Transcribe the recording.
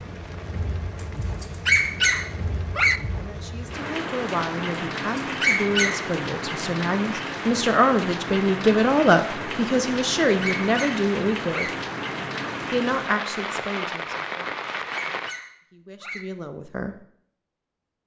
She is taking for a while and will be absolutely splendid, Mr. Magnus. Mr. Armitage made me give it all up because he was sure you would never do any good. He had not actually explained to himself why. He wished to be alone with her.